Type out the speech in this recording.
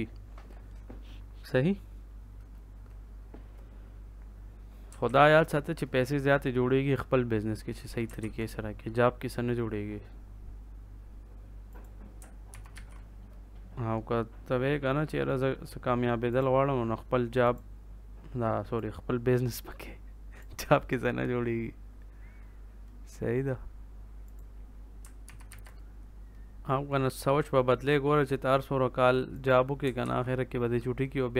सही खुदायात साथ पैसे ज़्यादा जोड़ेगी खपल बिजनेस के सही तरीके से रखे जॉब की सन जोड़ेगी हाँ का तबे का ना चेहरा से कामयाबी दल वाला न खपल जॉब ना सॉरी खपल बिजनेस पके जॉब की सन जोड़ेगी सही था हाँ का सोच पर बदले गोर चितार 100 काल जाबू के कना आखिर के बदे छुट्टी की